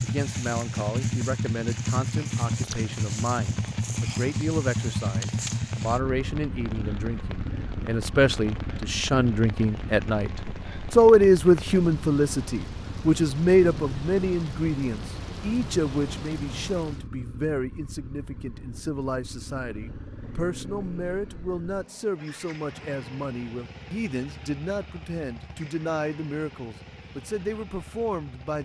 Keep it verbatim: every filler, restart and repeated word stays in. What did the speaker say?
Against melancholy, he recommended constant occupation of mind, a great deal of exercise, moderation in eating and drinking, and especially to shun drinking at night. So it is with human felicity, which is made up of many ingredients, each of which may be shown to be very insignificant in civilized society. Personal merit will not serve you so much as money will. Heathens did not pretend to deny the miracles, but said they were performed by